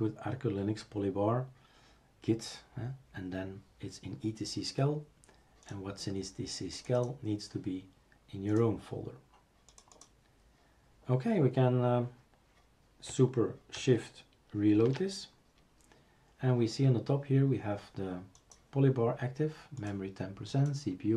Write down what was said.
put Arco Linux Polybar Git, and then it's in etc/skel, and what's in etc/skel needs to be in your own folder. Okay, we can super shift reload this, and we see on the top here we have the Polybar active, memory 10%, CPU